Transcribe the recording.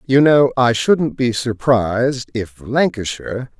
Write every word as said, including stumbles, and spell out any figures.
You know, I shouldn't be surprised if Lancashire